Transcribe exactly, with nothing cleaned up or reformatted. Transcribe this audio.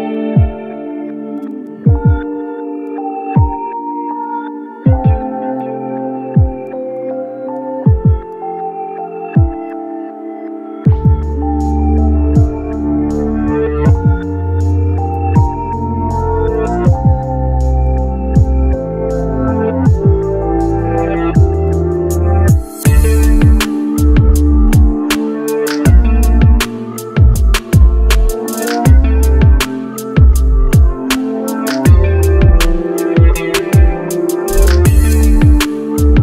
(no speech)